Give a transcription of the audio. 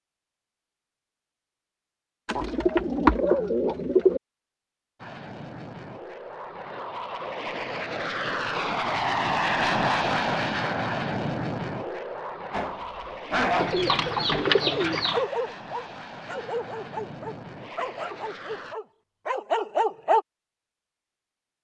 (no speech)